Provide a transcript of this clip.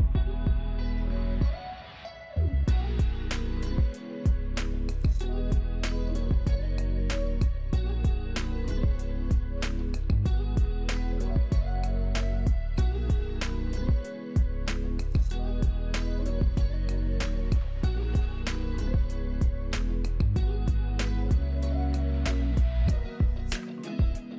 (no speech)